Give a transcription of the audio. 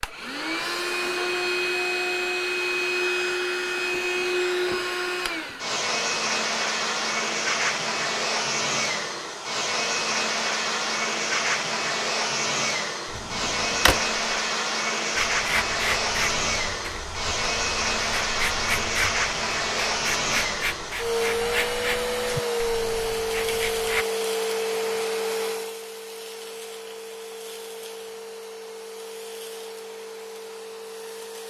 (no speech)